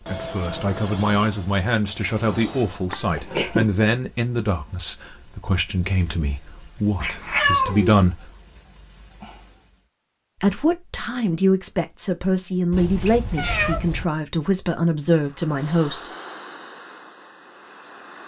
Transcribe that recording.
At first I covered my eyes with my hands to shut out the awful sight, and then, in the darkness, the question came to me, what is to be done? "At what time do you expect Sir Percy and Lady Blakeney?" he contrived to whisper unobserved to mine host.